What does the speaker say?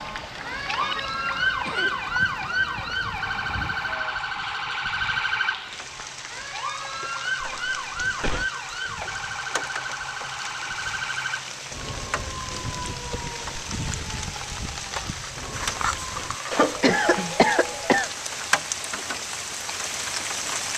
(no speech)